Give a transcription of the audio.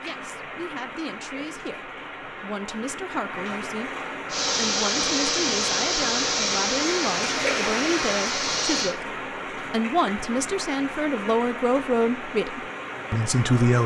Yes, we have the entries here. One to Mr. Harker, you see, and one to Mr. Uzziah Brown of Labyrinth Lodge, the Burning Bear, Chiswick, and one to Mr. Sanford of Lower Grove Road, Reading. Into the